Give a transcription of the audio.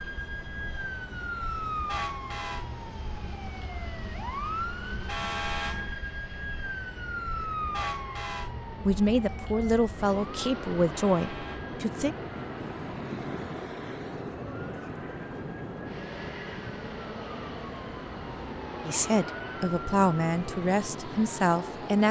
which made the poor little fellow caper with joy. To think his head of a ploughman to rest himself, and